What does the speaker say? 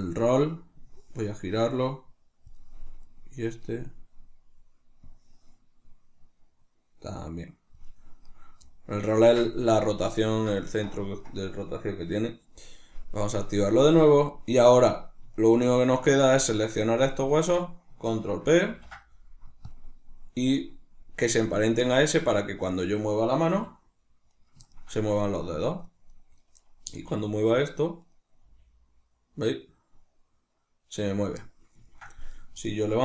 El rol, voy a girarlo. Y este también. El rol es la rotación, el centro de rotación que tiene. Vamos a activarlo de nuevo. Y ahora lo único que nos queda es seleccionar estos huesos, control P, y que se emparenten a ese para que cuando yo mueva la mano se muevan los dedos. Y cuando mueva esto, ¿veis? Se me mueve. Si yo levanto